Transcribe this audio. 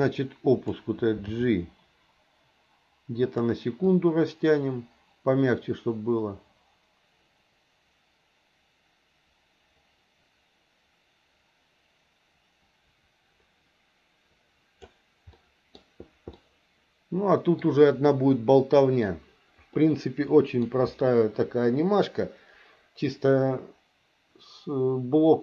Значит, опуск G где-то на секунду растянем, помягче, чтобы было. Ну а тут уже одна будет болтовня. В принципе, очень простая такая анимашка. Чисто с блок